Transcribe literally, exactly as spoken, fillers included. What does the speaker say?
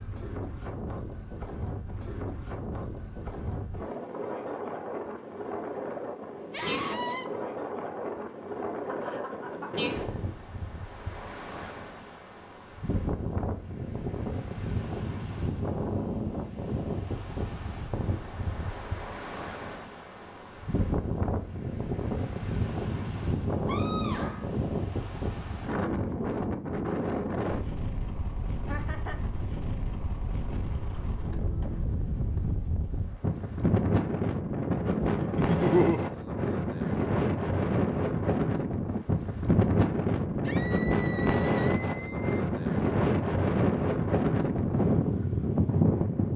Do you,